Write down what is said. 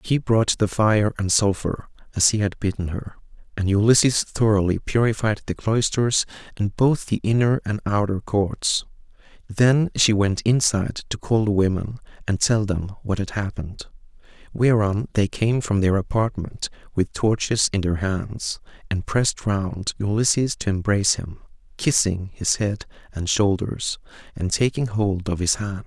He brought the fire and sulphur, as he had bidden her. And Ulysses thoroughly purified the cloisters and both the inner and outer courts. Then she went inside to call the women and tell them what had happened. Whereon they came from their apartment with torches in their hands, and pressed round Ulysses to embrace him, kissing his head and shoulders, and taking hold of his hand.